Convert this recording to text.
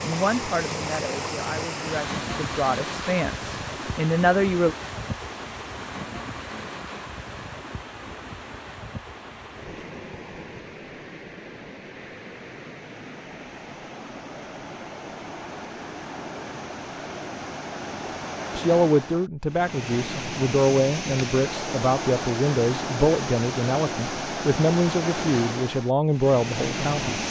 In one part of the meadows, your eye was directed to the broad expanse. In another, you were yellow with dirt and tobacco juice, the doorway and the bricks about the upper windows bullet-dented and eloquent with memories of the feud which had long embroiled the whole county.